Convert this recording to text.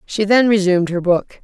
She then resumed her book.